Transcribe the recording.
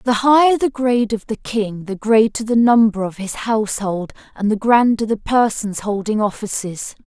The higher the grade of the king, the greater the number of his household, and the grander the persons holding offices.